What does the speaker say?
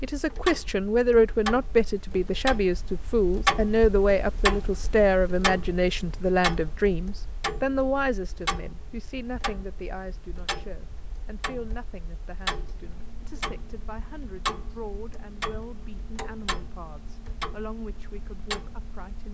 It is a question whether it were not better to be the shabbiest of fools, and know the way up the little stair of imagination to the land of dreams, than the wisest of men, who see nothing that the eyes do not show, and feel nothing that the hands do not. Intersected by hundreds of broad and well beaten animal paths, along which we could walk upright in